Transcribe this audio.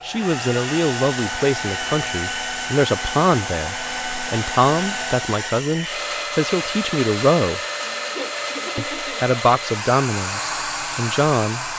She lives in a real lovely place in the country, and there's a pond there. And Tom, that's my cousin, says he'll teach me to row. Had a box of dominoes, and John,